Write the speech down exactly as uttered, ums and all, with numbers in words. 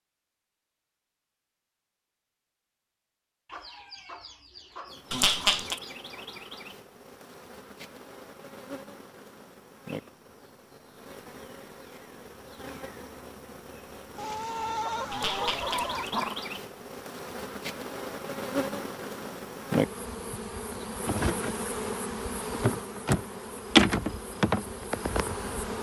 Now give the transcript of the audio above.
(no speech)